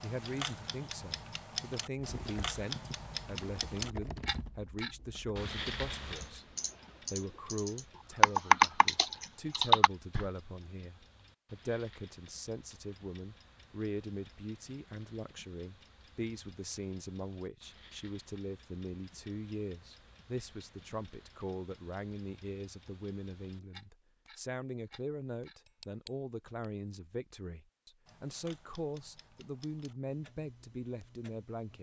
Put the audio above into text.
He had reason to think so, for the things had been sent, had left England, had reached the shores of the Bosphorus. They were cruel, terrible battles, too terrible to dwell upon here. A delicate and sensitive woman, reared amid beauty and luxury, these were the scenes among which she was to live for nearly 2 years. This was the trumpet call that rang in the ears of the women of England, sounding a clearer note than all the clarions of victory, and so coarse that the wounded men begged to be left in their blankets.